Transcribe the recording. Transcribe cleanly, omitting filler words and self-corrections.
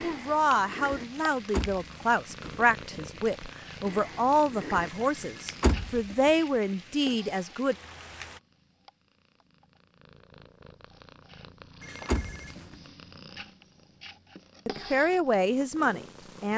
Hurrah! How loudly little Klaus cracked his whip over all the 5 horses, for they were indeed as good to carry away his money.